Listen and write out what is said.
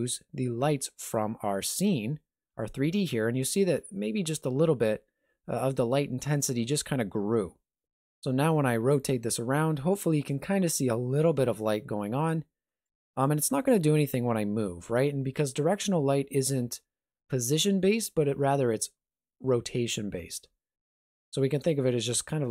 the lights from our scene, our 3D here, and you see that maybe just a little bit of the light intensity just kind of grew. So now when I rotate this around, hopefully you can kind of see a little bit of light going on. And it's not going to do anything when I move, right? And because directional light isn't position-based, but rather it's rotation-based. So we can think of it as just kind of